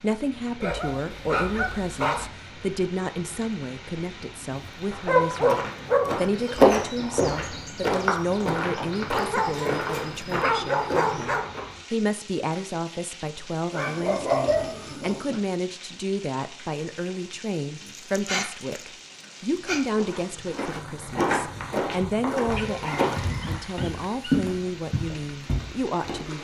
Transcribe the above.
Nothing happened to her or in her presence that did not in some way connect itself with her misery. Then he declared to himself that there was no longer any possibility of retraction for him. He must be at his office by 12 on Wednesday, and could manage to do that by an early train from Guestwick. You come down to Guestwick for the Christmas, and then go over to Adelaide and tell them all plainly what you mean. You ought to be